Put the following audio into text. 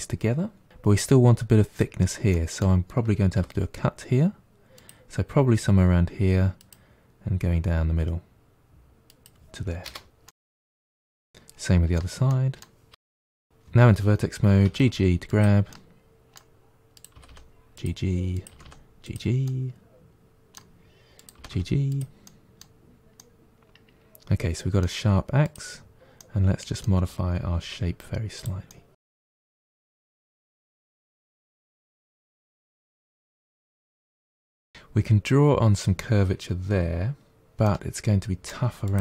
together, but we still want a bit of thickness here, so I'm probably going to have to do a cut here, so probably somewhere around here and going down the middle to there. Same with the other side. Now into vertex mode, GG to grab, GG, GG, GG. Okay, so we've got a sharp axe, and let's just modify our shape very slightly. We can draw on some curvature there, but it's going to be tough around